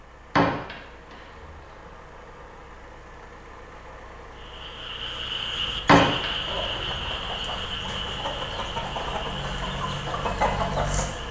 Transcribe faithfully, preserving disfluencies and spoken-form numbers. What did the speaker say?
(no speech)